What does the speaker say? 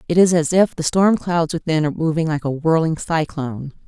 It is as if the storm clouds within are moving like a whirling cyclone.